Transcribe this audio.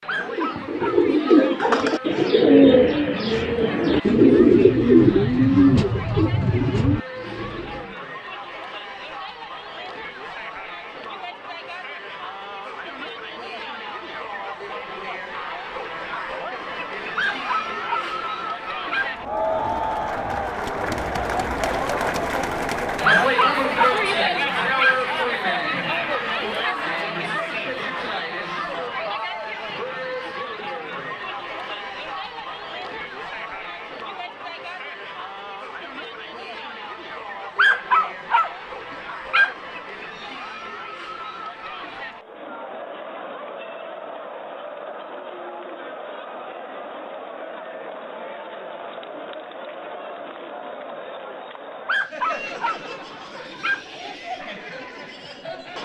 (no speech)